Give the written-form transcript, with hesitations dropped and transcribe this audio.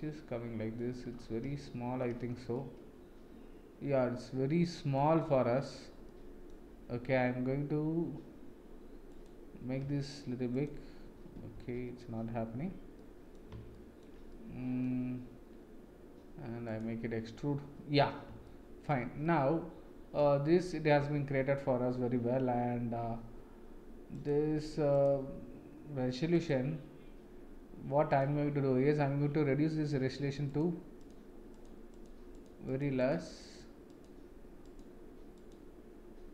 It is coming like this. It's very small, I think so. Yeah, it's very small for us. Okay, I'm going to make this little big. Okay, it's not happening. And I make it extrude. Yeah, fine. Now this, it has been created for us very well, and this resolution, what I'm going to do is I'm going to reduce this resolution to very less.